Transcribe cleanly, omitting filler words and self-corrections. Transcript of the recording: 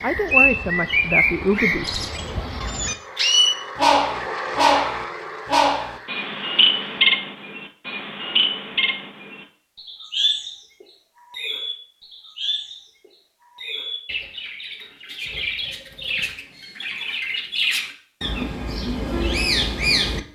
I don't worry so much about the Oogaboos.